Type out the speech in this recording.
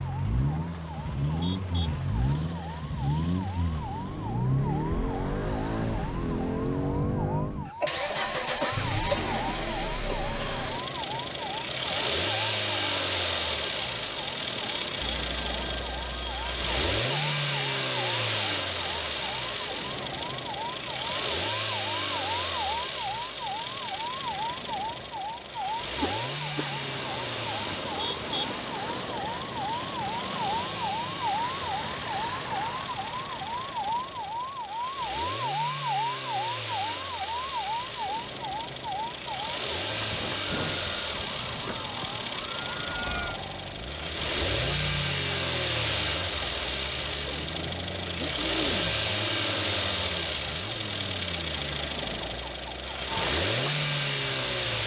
(no speech)